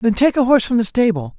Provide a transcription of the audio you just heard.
Then take a horse from the stable